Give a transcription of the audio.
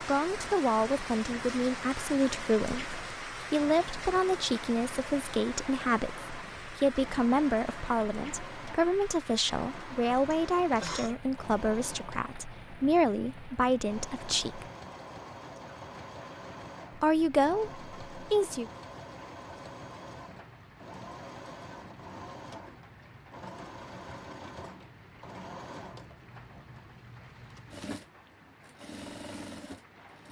Going to the wall with Wendy would mean absolute ruin. He lived to put on the cheekiness of his gait and habits. He had become member of parliament, government official, railway director, and club aristocrat, merely by dint of cheek. Are you go? Is you?